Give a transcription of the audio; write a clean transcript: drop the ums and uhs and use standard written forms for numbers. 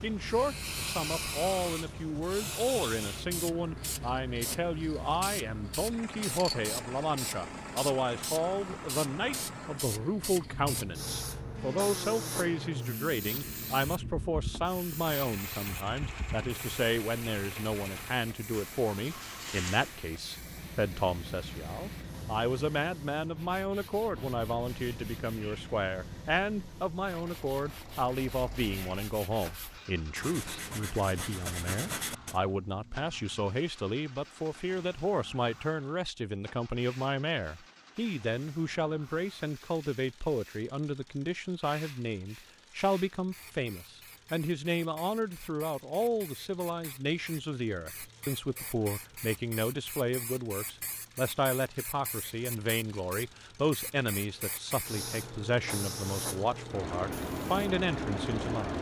In short, sum up all in a few words, or in a single one, I may tell you I am Don Quixote of La Mancha, otherwise called the Knight of the Rueful Countenance. For though self-praise is degrading, I must perforce sound my own sometimes, that is to say, when there is no one at hand to do it for me. In that case, said Tom Cecial, I was a madman of my own accord when I volunteered to become your squire, and of my own accord I'll leave off being one and go home. In truth, replied he on the mare, I would not pass you so hastily, but for fear that horse might turn restive in the company of my mare. He, then, who shall embrace and cultivate poetry under the conditions I have named, shall become famous, and his name honored throughout all the civilized nations of the earth, since with the poor, making no display of good works, lest I let hypocrisy and vainglory, those enemies that subtly take possession of the most watchful heart, find an entrance into mine.